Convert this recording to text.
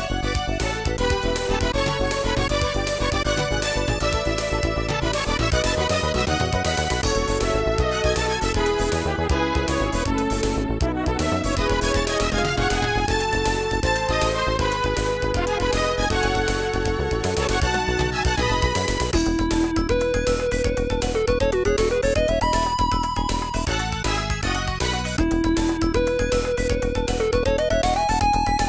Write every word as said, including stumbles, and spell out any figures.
(no speech)